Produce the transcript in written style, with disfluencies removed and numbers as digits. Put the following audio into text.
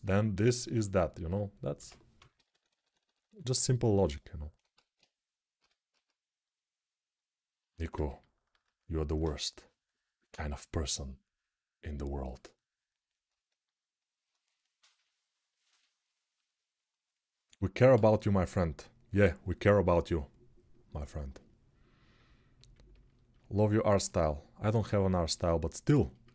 then this is that, you know? That's just simple logic, you know? Nico, you are the worst kind of person in the world. We care about you, my friend. Yeah, we care about you, my friend. Love your art style. I don't have an art style, but still,